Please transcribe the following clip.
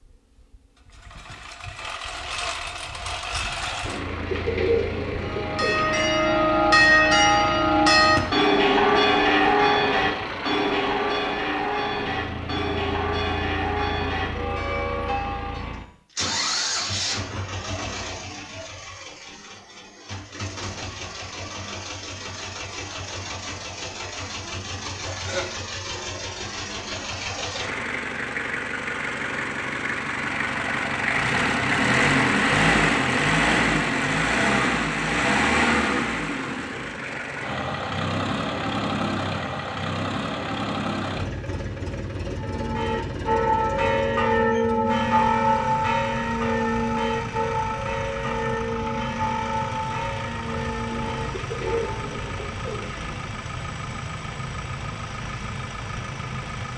(no speech)